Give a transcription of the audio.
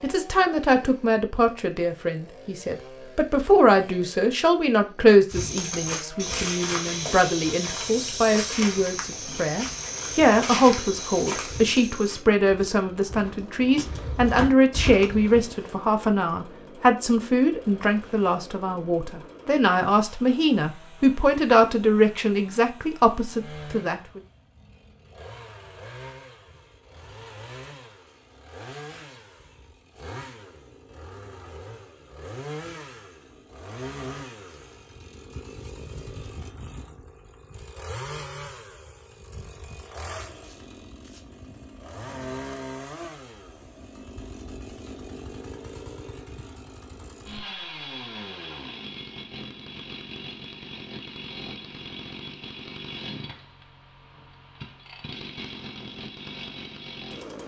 "It is time that I took my departure, dear friend," he said. "But before I do so, shall we not close this evening of sweet communion and brotherly intercourse by a few words of prayer?" Here a halt was called. A sheet was spread over some of the stunted trees, and under its shade we rested for half an hour, had some food, and drank the last of our water. Then I asked Mahina, who pointed out a direction exactly opposite to that which